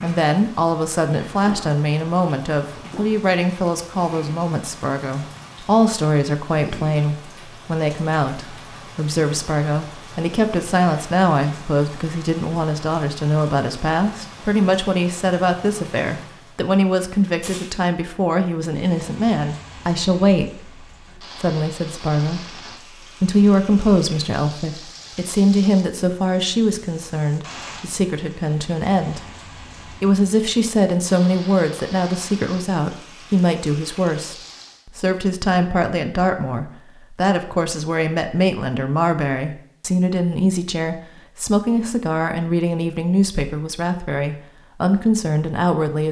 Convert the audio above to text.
And then, all of a sudden, it flashed on me in a moment of, what do you writing fellows call those moments, Spargo? All stories are quite plain when they come out, observed Spargo. And he kept his silence now, I suppose, because he didn't want his daughters to know about his past. Pretty much what he said about this affair, that when he was convicted the time before, he was an innocent man. I shall wait, suddenly said Spargo, until you are composed, Mr. Elphick. It seemed to him that so far as she was concerned, the secret had come to an end. It was as if she said in so many words that now the secret was out, he might do his worst. Served his time partly at Dartmoor. That, of course, is where he met Maitland or Marbury. Seated in an easy-chair, smoking a cigar and reading an evening newspaper was Rathbury, unconcerned and outwardly